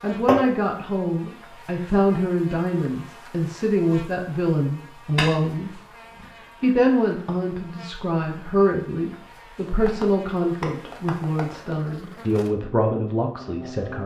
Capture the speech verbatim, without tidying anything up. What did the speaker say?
And when I got home, I found her in diamonds and sitting with that villain alone. He then went on to describe hurriedly the personal conflict with Lord Steyne. Deal with Robin of Locksley, said Carl.